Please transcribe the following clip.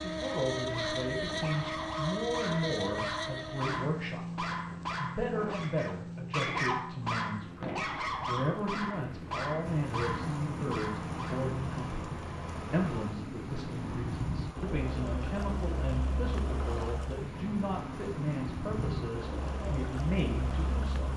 The world is ready to change more and more a great workshop. Better and better adjusted to man's craft. Wherever he went, all manner of singing birds poured the company. Emblems of the distant breezes, drippings in a chemical and physical world that do not fit man's purposes, may be made to do so.